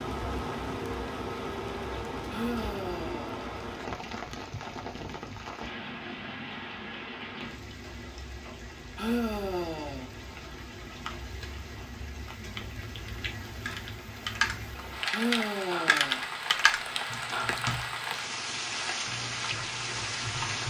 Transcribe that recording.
(no speech)